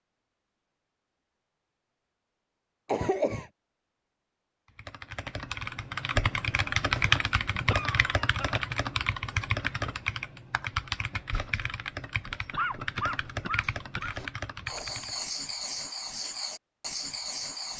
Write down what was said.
(no speech)